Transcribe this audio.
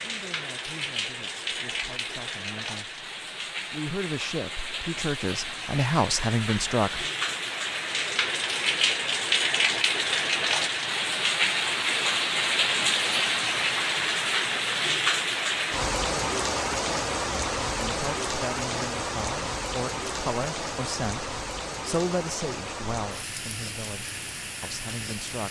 We heard of a ship, 2 churches, and a house having been struck. Color, or scent, so let a sage dwell in his village, house having been struck.